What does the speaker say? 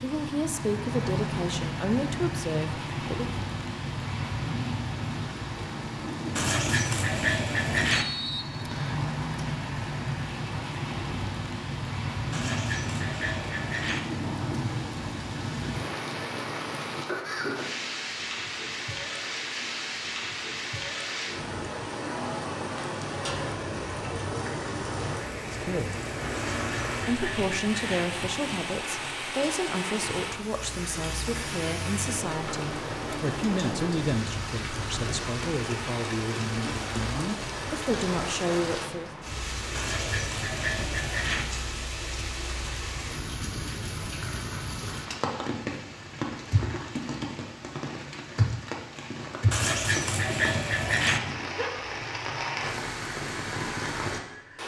You will here speak of a dedication only to observe that we... In proportion to their official habits, those in office ought to watch themselves with care in society. For a few minutes, only then should you touch that sparkle as they follow the ordinary routine. If they do not show you at first.